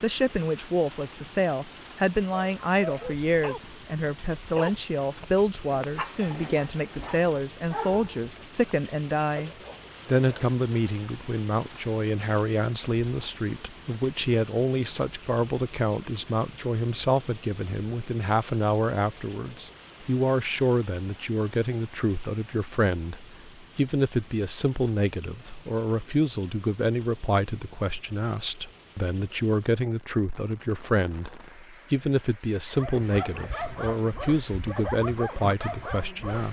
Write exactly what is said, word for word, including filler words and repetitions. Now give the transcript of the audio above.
The ship in which Wolfe was to sail had been lying idle for years, and her pestilential bilge water soon began to make the sailors and soldiers sicken and die. Then had come the meeting between Mountjoy and Harry Annesley in the street, of which he had only such garbled account as Mountjoy himself had given him within half an hour afterwards. You are sure then that you are getting the truth out of your friend, even if it be a simple negative, or a refusal to give any reply to the question asked. Then that you are getting the truth out of your friend, even if it be a simple negative, or a refusal to give any reply to the question asked.